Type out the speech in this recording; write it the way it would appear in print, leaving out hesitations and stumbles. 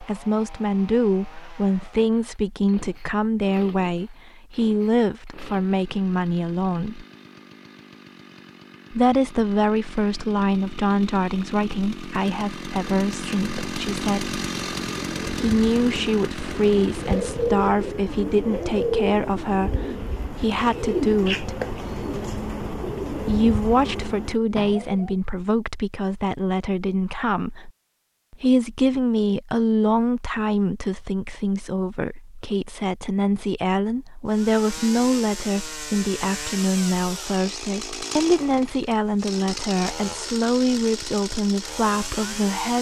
as most men do when things begin to come their way. He lived for making money alone. That is the very first line of John Jardin's writing I have ever seen, she said. He knew she would freeze and starve if he didn't take care of her. He had to do it. You've watched for 2 days and been provoked because that letter didn't come. He is giving me a long time to think things over, Kate said to Nancy Ellen when there was no letter in the afternoon mail Thursday. Handed Nancy Ellen the letter and slowly ripped open the flap of the heavy